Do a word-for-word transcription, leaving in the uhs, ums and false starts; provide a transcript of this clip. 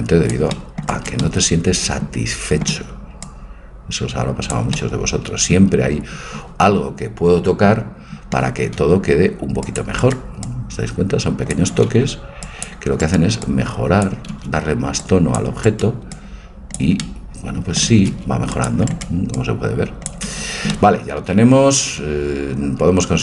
debido a que no te sientes satisfecho. Eso os habrá pasado a muchos de vosotros. Siempre hay algo que puedo tocar para que todo quede un poquito mejor. ¿Os dais cuenta? Son pequeños toques que lo que hacen es mejorar, darle más tono al objeto y, bueno, pues sí, va mejorando, como se puede ver. Vale, ya lo tenemos. Eh, podemos conseguir